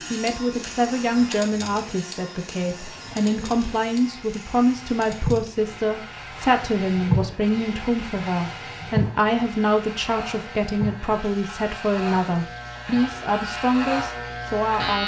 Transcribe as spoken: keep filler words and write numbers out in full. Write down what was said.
he met with a clever young German artist at the cave, and in compliance with a promise to my poor sister, said to him and was bringing it home for her, and I have now the charge of getting it properly set for another. These are the strongest, so are our